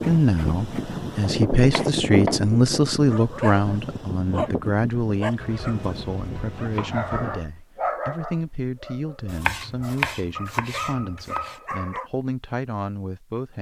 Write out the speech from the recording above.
And now, as he paced the streets and listlessly looked round on the gradually increasing bustle and preparation for the day, everything appeared to yield to him some new occasion for despondency, and holding tight on with both